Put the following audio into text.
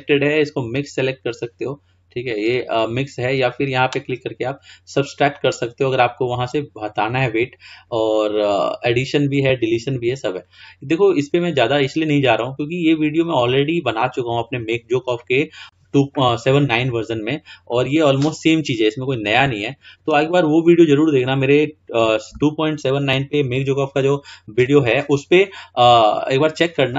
है इसको mix select कर सकते हो, ठीक है, ये मिक्स है, या फिर यहाँ पे क्लिक करके आप सब्सट्रैक्ट कर सकते हो अगर आपको वहां से हटाना है वेट, और एडिशन भी है, डिलीशन भी है, सब है। देखो इस पे मैं ज्यादा इसलिए नहीं जा रहा हूँ क्योंकि ये वीडियो मैं ऑलरेडी बना चुका हूँ अपने मेक जोक ऑफ के 2.7.9 वर्जन में, और ये ऑलमोस्ट सेम चीज है, इसमें कोई नया नहीं है। तो एक बार वो वीडियो जरूर देखना, मेरे 2.7.9 पे मेक जोक ऑफ का जो वीडियो है उस पे एक बार चेक करना।